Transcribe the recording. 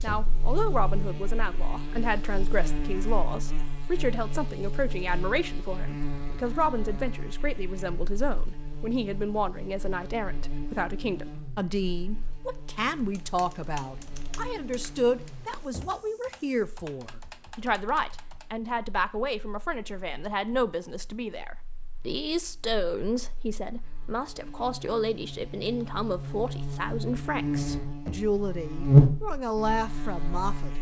Now, although Robin Hood was an outlaw and had transgressed the King's laws, Richard held something approaching admiration for him, because Robin's adventures greatly resembled his own, when he had been wandering as a knight errant, without a kingdom. Undine, what can we talk about? I understood that was what we were here for. He tried the right, and had to back away from a furniture van that had no business to be there. "These stones," he said, "must have cost your ladyship an income of 40,000 francs. Credulity wrung a laugh from Moffatt.